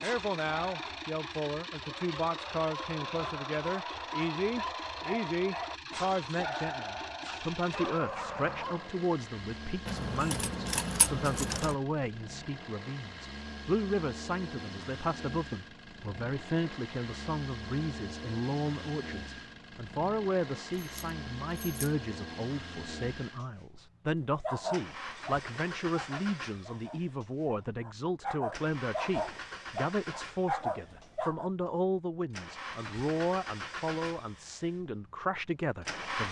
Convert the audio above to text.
Careful now, yelled Fuller as the two boxcars came closer together. Easy, easy. Cars met gently. Sometimes the earth stretched up towards them with peaks and mountains. Sometimes it fell away in steep ravines. Blue rivers sang to them as they passed above them, while very faintly came the song of breezes in lawn orchards, and far away the sea sang mighty dirges of old forsaken isles. Then doth the sea, like venturous legions on the eve of war that exult to acclaim their chief, gather its force together from under all the winds, and roar and follow and sing and crash together